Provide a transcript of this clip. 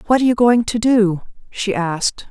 "What are you going to do?" she asked.